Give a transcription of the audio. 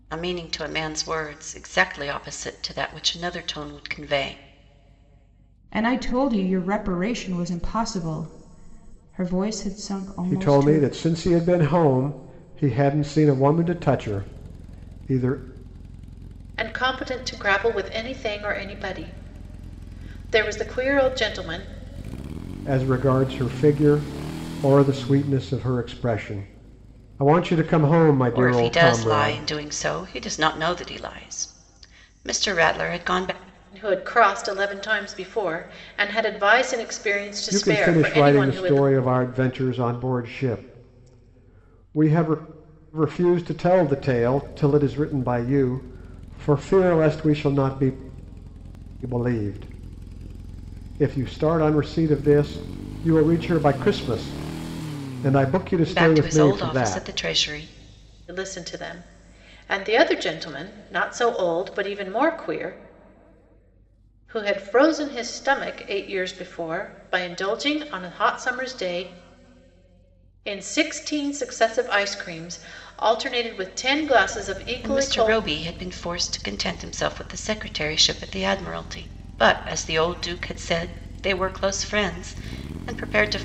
a meaning to a man's words exactly opposite to that which another tone would convey. "And I told you your reparation was impossible." Her voice had sunk almost. He told me that since he had been home, he hadn't seen a woman to touch her, either. And competent to grapple with anything or anybody. There was the queer old gentleman, as regards her figure or the sweetness of her expression. "I want you to come home, my dear old comrade." Or if he does lie in doing so, he does not know that he lies. Mr. Rattler had gone back, who had crossed 11 times before, and had advice and experience to spare for anyone who... You can finish writing the story of our adventures on board ship. We have refused to tell the tale till it is written by you, for fear lest we shall not be believed. If you start on receipt of this, you will reach her by Christmas, and I book you to stay with me for that. Back to his old office at the Treasury. He listened to them. And the other gentleman, not so old, but even more queer, who had frozen his stomach 8 years before by indulging on a hot summer's day in 16 successive ice creams, alternated with 10 glasses of equally cold... Mr. Roby had been forced to content himself with the secretaryship at the Admiralty, but, as the old Duke had said, they were close friends, and prepared to